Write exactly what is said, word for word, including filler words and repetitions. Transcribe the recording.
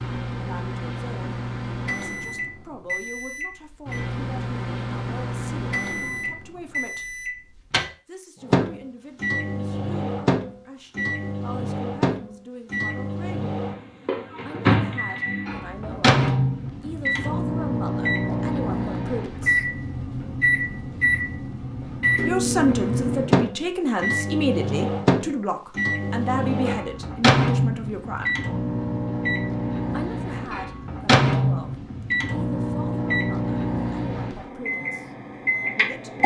Allow me to observe. It's just probable you would not have fallen through that hole without seeing it and kept away from it. This is the very individual who, as all his companions doing for Ronald Reagan. I never had, that I know of, either father or mother, or anyone but prudence. Your sentence is that you be taken hence immediately to the block, and there be beheaded in punishment of your crime. I never had, that I know of, either father or mother, or anyone but prudence. With it,